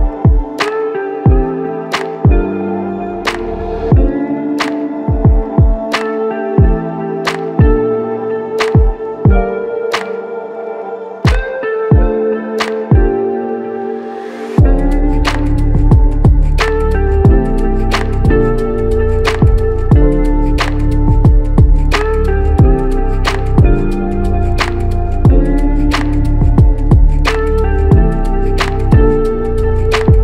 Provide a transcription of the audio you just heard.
(no speech)